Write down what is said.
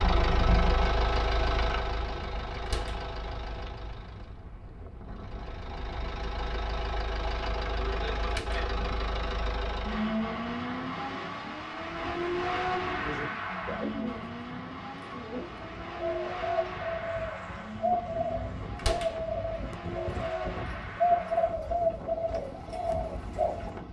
(no speech)